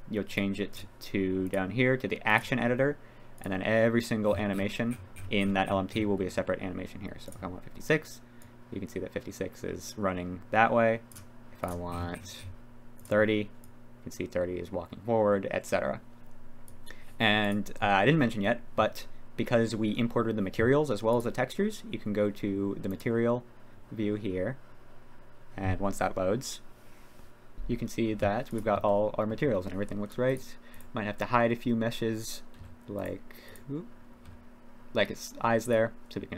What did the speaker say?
you'll change it to down here to the action editor, and then every single animation in that LMT will be a separate animation here. So if I want 56, you can see that 56 is running that way. If I want 30, you can see 30 is walking forward, etc. And I didn't mention yet, but because we imported the materials as well as the textures, you can go to the material view here, and once that loads, you can see that we've got all our materials and everything looks right. Might have to hide a few meshes like its eyes there, so we can